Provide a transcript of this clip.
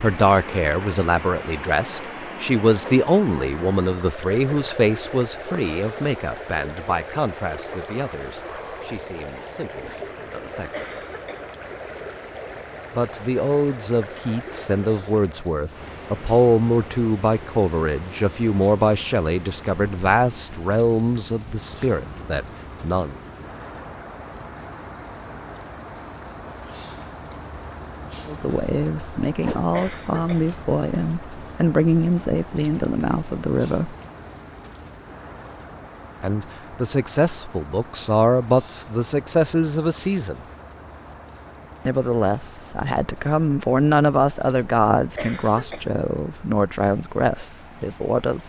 Her dark hair was elaborately dressed. She was the only woman of the three whose face was free of makeup, and by contrast with the others, she seemed simple and unaffected. But the odes of Keats and of Wordsworth, a poem or two by Coleridge, a few more by Shelley, discovered vast realms of the spirit that none. The waves making all calm before him and bringing him safely into the mouth of the river. And the successful books are but the successes of a season. Nevertheless, I had to come, for none of us other gods can cross Jove, nor transgress his orders.